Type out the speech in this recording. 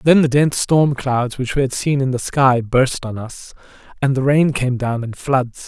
Then the dense storm clouds which we had seen in the sky burst on us, and the rain came down in floods.